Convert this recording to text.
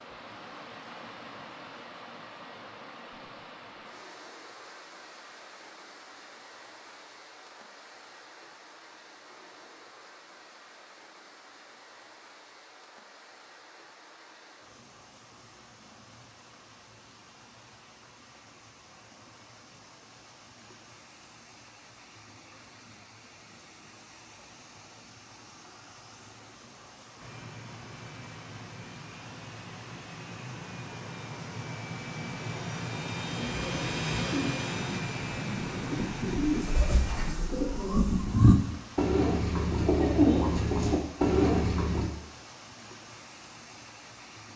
(no speech)